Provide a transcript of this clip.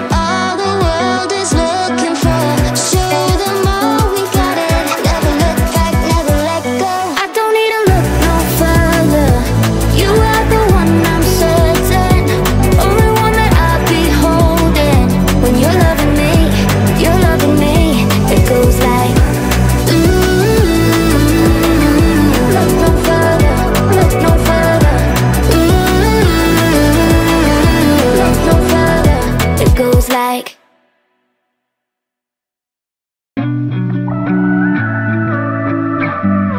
All the world is looking for, show them all we got it. Never look back, never let go. I don't need to look no further. You are the one I'm certain, only one that I'll be holding. When you're loving me, it goes like look no further, look no further. Look no further. It goes like